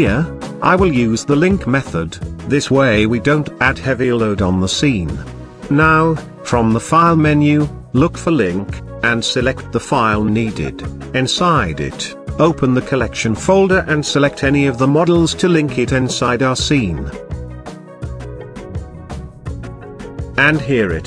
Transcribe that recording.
Here, I will use the link method, this way we don't add heavy load on the scene. Now, from the file menu, look for link, and select the file needed. Inside it, open the collection folder and select any of the models to link it inside our scene. And here it